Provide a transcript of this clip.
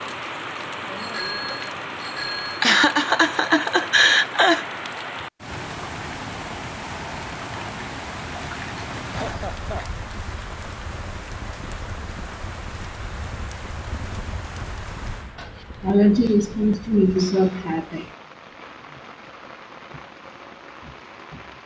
Allergy response to use of hair dye.